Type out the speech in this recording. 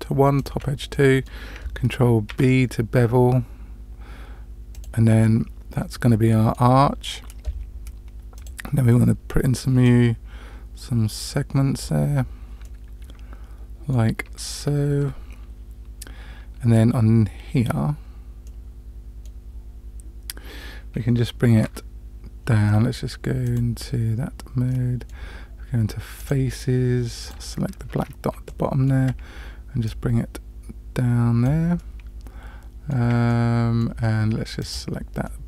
to 1, top edge 2, Control B to bevel, and then that's going to be our arch. And then we want to put in some segments there, like so. And then on here, we can just bring it down. Let's just go into that mode, go into faces, select the black dot at the bottom there, and just bring it down there. And let's just select that